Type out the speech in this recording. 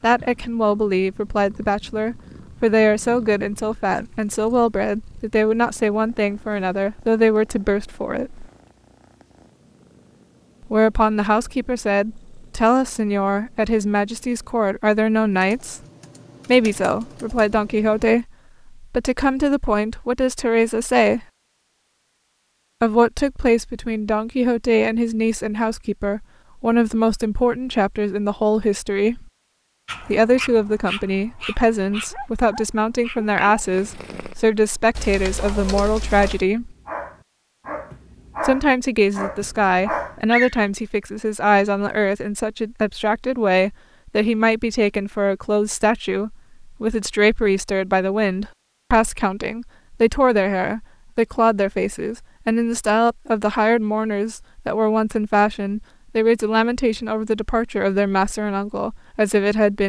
"That I can well believe," replied the bachelor, "for they are so good and so fat, and so well bred, that they would not say one thing for another, though they were to burst for it." Whereupon the housekeeper said, "Tell us, señor, at his majesty's court are there no knights?" "Maybe so," replied Don Quixote, "but to come to the point, what does Teresa say?" Of what took place between Don Quixote and his niece and housekeeper, one of the most important chapters in the whole history. The other two of the company, the peasants, without dismounting from their asses, served as spectators of the mortal tragedy. Sometimes he gazes at the sky, and other times he fixes his eyes on the earth in such an abstracted way that he might be taken for a clothed statue, with its drapery stirred by the wind. Past counting, they tore their hair, they clawed their faces, and in the style of the hired mourners that were once in fashion, they raised a lamentation over the departure of their master and uncle, as if it had been